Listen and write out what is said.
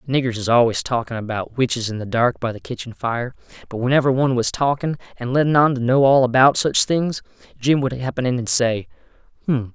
Niggers is always talking about witches in the dark by the kitchen fire, but whenever one was talking and letting on to know all about such things, Jim would happen in and say,